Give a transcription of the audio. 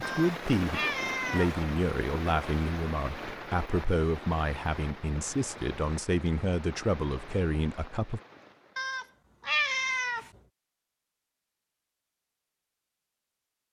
would be," Lady Muriel laughingly remarked, apropos of my having insisted on saving her the trouble of carrying a cup of